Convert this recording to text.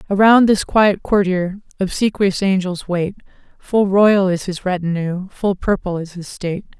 Around this quiet courtier, obsequious angels wait. Full royal is his retinue, full purple is his state.